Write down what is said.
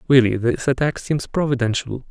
Really, this attack seems providential.